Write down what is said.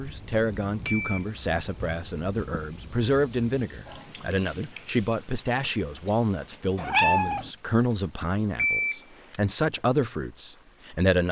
tarragon, cucumber, sassafras, and other herbs preserved in vinegar. At another, she bought pistachios, walnuts, filberts, almonds, kernels of pineapples, and such other fruits. And at another,